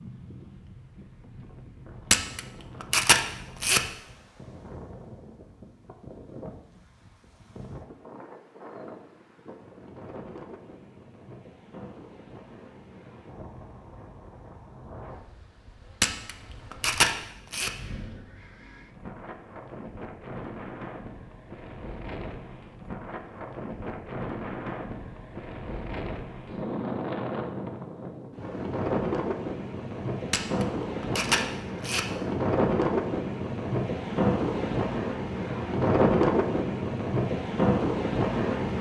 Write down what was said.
(no speech)